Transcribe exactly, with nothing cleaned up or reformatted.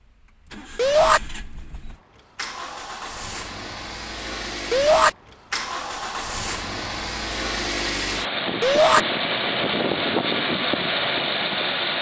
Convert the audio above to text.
What? What? What?